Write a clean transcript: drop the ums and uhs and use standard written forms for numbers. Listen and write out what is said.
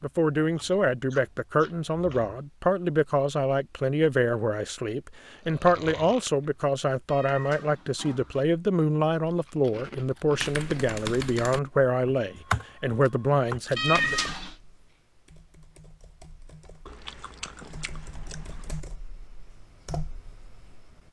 Before doing so, I drew back the curtains on the rod, partly because I like plenty of air where I sleep, and partly also because I thought I might like to see the play of the moonlight on the floor in the portion of the gallery beyond where I lay, and where the blinds had not been.